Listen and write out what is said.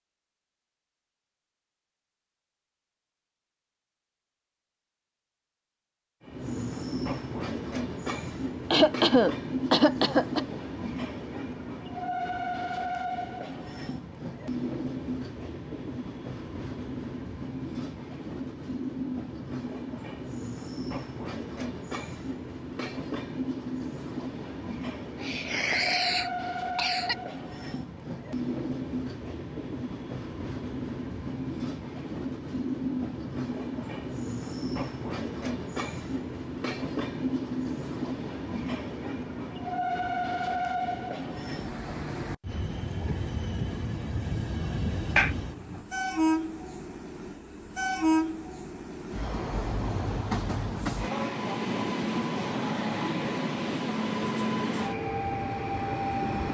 (no speech)